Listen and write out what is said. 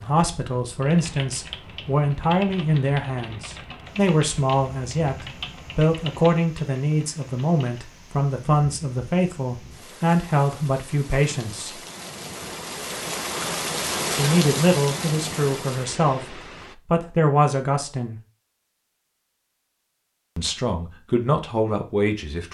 Hospitals, for instance, were entirely in their hands. They were small as yet, built according to the needs of the moment from the funds of the faithful, and held but few patients. She needed little, it is true, for herself, but there was Augustine. Strong could not hold up wages if